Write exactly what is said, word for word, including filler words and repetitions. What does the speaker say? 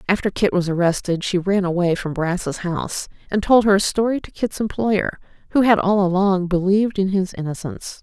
After Kit was arrested, she ran away from Brass's house and told her story to Kit's employer, who had all along believed in his innocence.